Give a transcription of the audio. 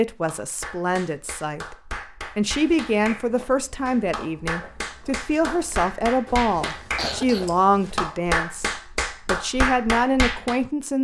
It was a splendid sight, and she began for the first time that evening to feel herself at a ball. She longed to dance, but she had not an acquaintance in